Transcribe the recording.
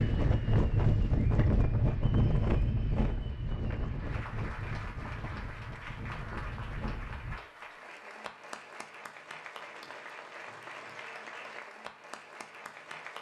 (no speech)